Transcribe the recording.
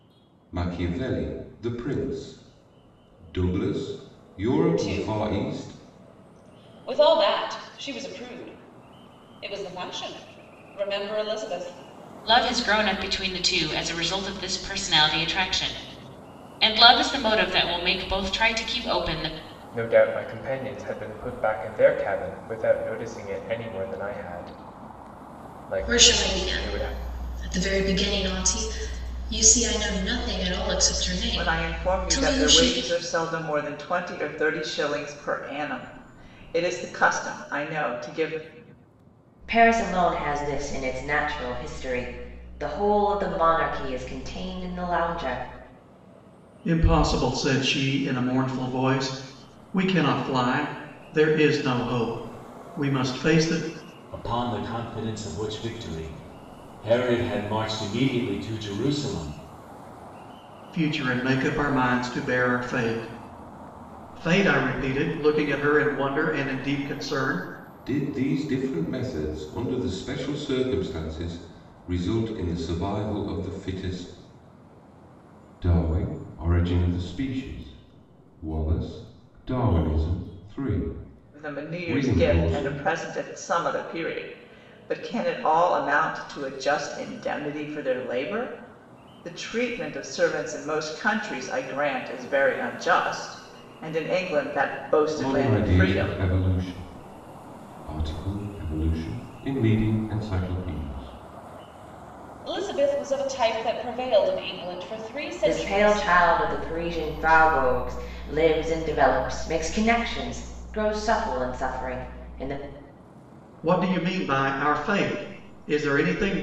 Machiavelli, the Prince. Douglas, Europe and Far East. With all that, she was a prude. It was the fashion. Remember Elizabeth. Love has grown up between the two as a result of this personality attraction. And love is the motive that will make both try to keep open the... No doubt my companions had been put back in their cabin without noticing it any more than I had. Where should I begin? At the very beginning, Auntie. You see, I know nothing at all except her name. But I inform you that their wages are seldom more than 20 or 30 shillings per annum. It is the custom, I know, to give... Paris alone has this in its natural history. The whole of the monarchy is contained in the lounger. Impossible, said she in a mournful voice. We cannot fly. There is no hope. We must face it. Upon the confidence of which victory, Herod had marched immediately to Jerusalem. Future and make up our minds to bear our fate. Fate, I repeated, looking at her in wonder and in deep concern. Did these different methods, under the special circumstances, result in the survival of the fittest? Darwin, Origin of the Species. Wallace, Darwinism, 3. Them a New Year's gift and a present at some other period. But can it all amount to a just indemnity for their labor? The treatment of servants in most countries, I grant, is very unjust, and in England that boasted land of freedom. Evolution. Article Evolution in leading encyclopedias. Elizabeth was of a type that prevailed in England for 3 centuries. This pale child of the Parisian Faubourgs lives and develops, makes connections, grows supple in suffering. What do you mean by our fate? Is there anything